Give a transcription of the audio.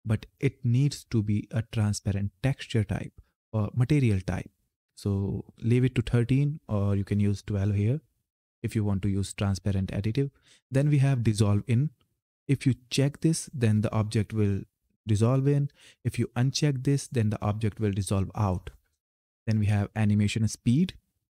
but it needs to be a transparent texture type or material type. So leave it to 13, or you can use 12 here if you want to use transparent additive. Then we have dissolve in. If you check this, then the object will dissolve in. If you uncheck this, then the object will dissolve out. Then we have animation speed.